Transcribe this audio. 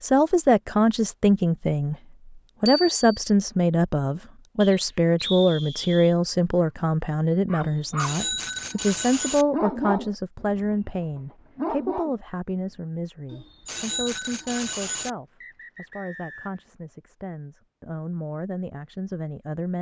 Self is that conscious thinking thing. Whatever substance made up of, whether spiritual or material, simple or compounded, it matters not, which is sensible or conscious of pleasure and pain, capable of happiness or misery, and so is concerned for itself, as far as that consciousness extends, own more than the actions of any other men.